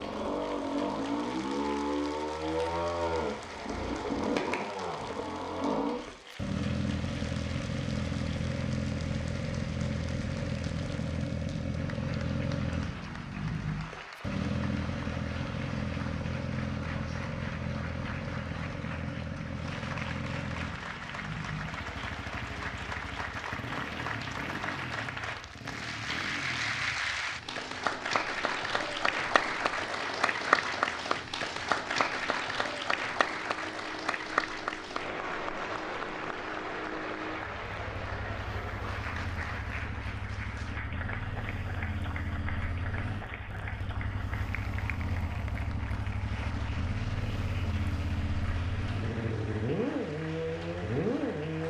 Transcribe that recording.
(no speech)